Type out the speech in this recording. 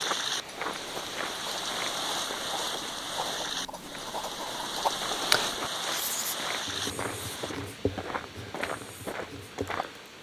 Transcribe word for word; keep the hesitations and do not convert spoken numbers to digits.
(no speech)